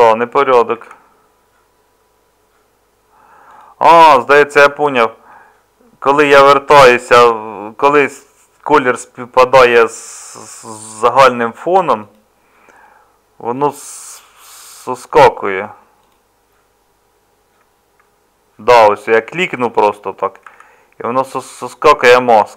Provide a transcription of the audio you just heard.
О, непорядок. О, здається, я поняв. Коли я вертаюся, коли колір співпадає з загальним фоном, воно соскакує. Да, ось я клікну просто так. І воно соскакує маску.